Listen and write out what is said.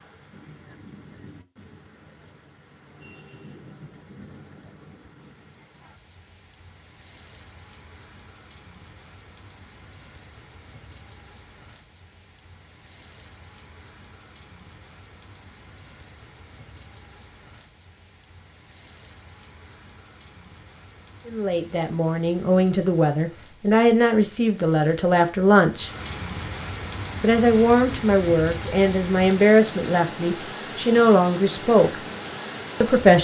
Late that morning, owing to the weather, and I had not received the letter till after lunch. But as I warmed to my work, and as my embarrassment left me, she no longer spoke. The profession